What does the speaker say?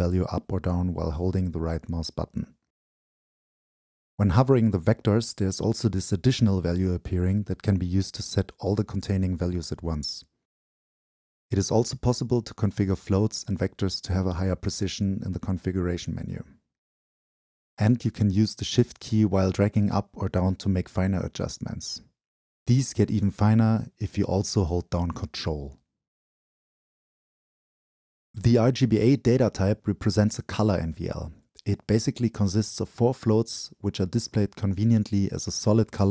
value up or down while holding the right mouse button. When hovering the vectors, there's also this additional value appearing that can be used to set all the containing values at once. It is also possible to configure floats and vectors to have a higher precision in the configuration menu. And you can use the Shift key while dragging up or down to make finer adjustments. These get even finer if you also hold down Control. The RGBA data type represents a color NVL. It basically consists of 4 floats which are displayed conveniently as a solid color